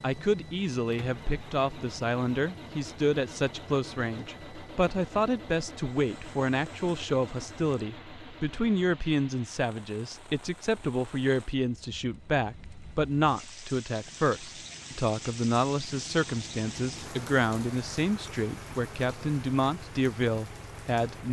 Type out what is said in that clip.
I could easily have picked off the Cylinder, he stood at such close range, but I thought it best to wait for an actual show of hostility. Between Europeans and savages, it's acceptable for Europeans to shoot back, but not to attack first. Talk of the Nautilus's circumstances aground in the same strait where Captain Dumont d'Urville had